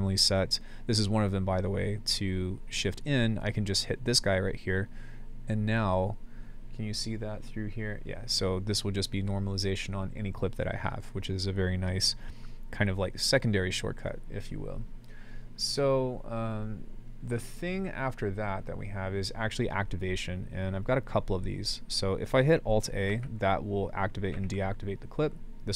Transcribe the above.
set. This is one of them, by the way. To shift in, I can just hit this guy right here, and now can you see that through here? Yeah, so this will just be normalization on any clip that I have, which is a very nice kind of like secondary shortcut, if you will. So the thing after that we have is actually activation, and I've got a couple of these. So if I hit Alt-A, that will activate and deactivate the clip.